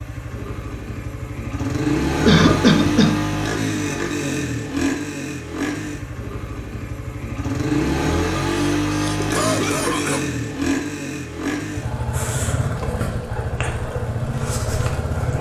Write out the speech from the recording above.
(no speech)